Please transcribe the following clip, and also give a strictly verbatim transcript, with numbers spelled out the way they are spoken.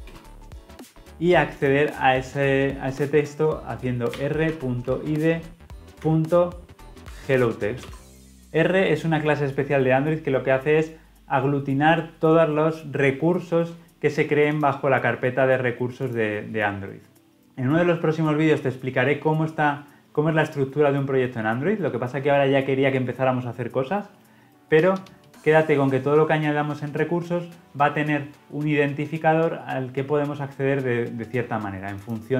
y acceder a ese, a ese texto haciendo r punto i d punto hello text. R es una clase especial de Android que lo que hace es aglutinar todos los recursos que se creen bajo la carpeta de recursos de, de Android. En uno de los próximos vídeos te explicaré cómo, está, cómo es la estructura de un proyecto en Android. Lo que pasa es que ahora ya quería que empezáramos a hacer cosas, pero quédate con que todo lo que añadamos en recursos va a tener un identificador al que podemos acceder de, de cierta manera, en función